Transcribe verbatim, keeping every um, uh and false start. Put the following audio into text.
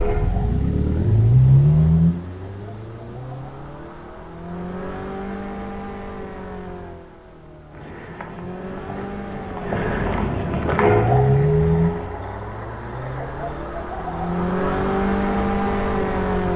(no speech)